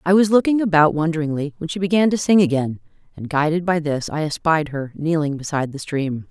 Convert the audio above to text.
I was looking about wonderingly when she began to sing again, and guided by this I espied her kneeling beside the stream.